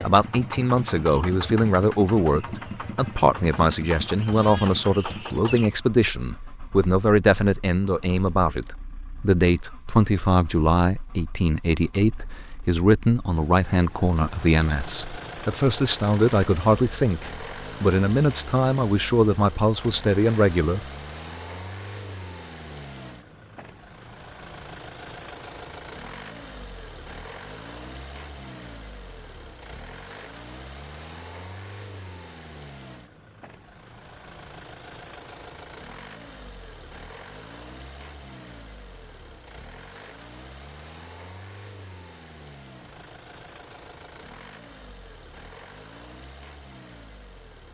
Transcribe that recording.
About 18 months ago, he was feeling rather overworked, and partly at my suggestion, he went off on a sort of roving expedition with no very definite end or aim about it. The date 25 July 1888 is written on the right-hand corner of the MS. At first astounded, I could hardly think, but in a minute's time I was sure that my pulse was steady and regular.